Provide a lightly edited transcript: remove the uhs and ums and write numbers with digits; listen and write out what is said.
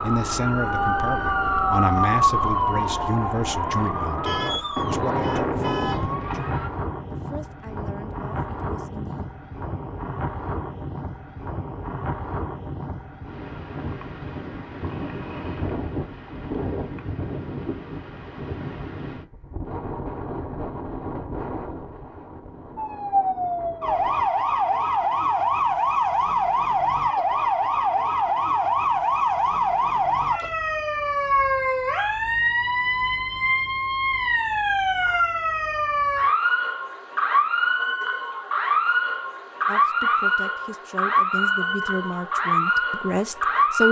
In the center of the compartment, on a massively braced universal joint mounting, was what I took for a puncture. The first I learned of it was in the helps to protect his throat against the bitter March wind. Rest, so